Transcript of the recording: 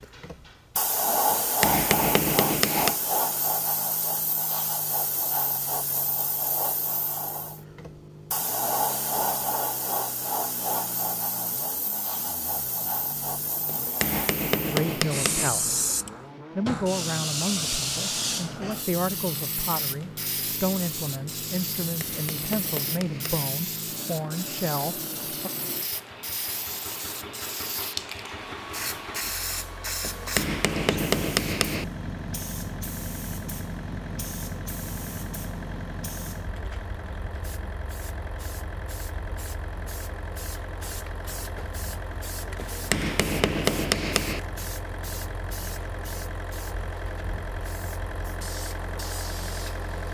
Great Hill of Palace. Then we go around among the people and collect the articles of pottery, stone implements, instruments, and utensils made of bone, horn, shell,